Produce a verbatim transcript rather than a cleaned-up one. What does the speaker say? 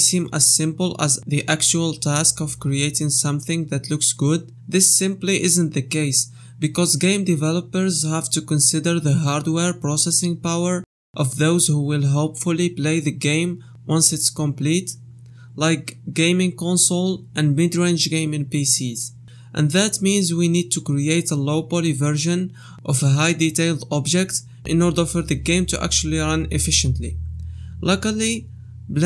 seem as simple as the actual task of creating something that looks good. This simply isn't the case, because game developers have to consider the hardware processing power of those who will hopefully play the game once it's complete, like gaming console and mid-range gaming P Cs. And that means we need to create a low poly version of a high detailed object in order for the game to actually run efficiently. Luckily,